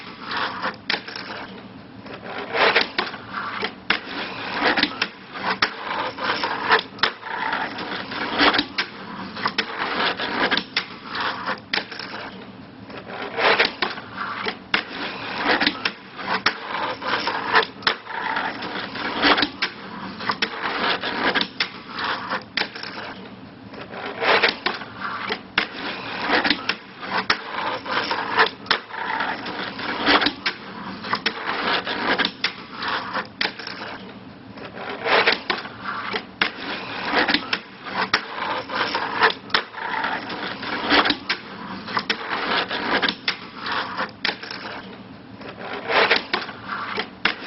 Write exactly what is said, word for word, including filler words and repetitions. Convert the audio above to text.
(no speech)